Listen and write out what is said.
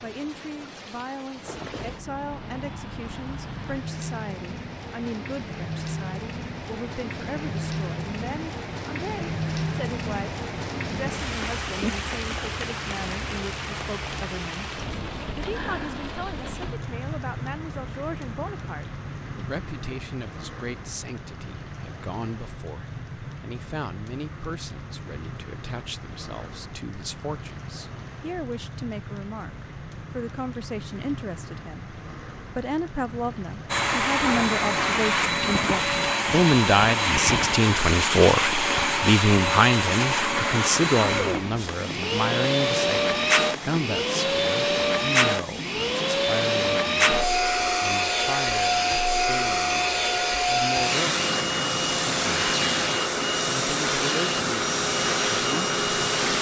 By intrigue, violence, exile, and executions, French society, I mean good French society, will have been forever destroyed, and then—" "And then," said his wife, addressing her husband in the same prophetic manner in which she spoke to other men, "the Vicomte has been telling us such a tale about Mademoiselle Georges and Bonaparte." The reputation of his great sanctity had gone before him, and he found many persons ready to attach themselves to his fortunes. Pierre wished to make a remark, for the conversation interested him, but Anna Pavlovna, who had him under observation, interrupted. Pullman died in 1624, leaving behind him a considerable number of admiring disciples. On that score, a hero was inspiring him, and the fire of that same hero had more reverence for the future, so that there was a relation between them as a mutual.